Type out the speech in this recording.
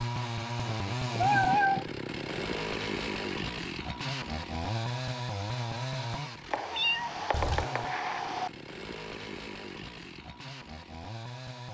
(no speech)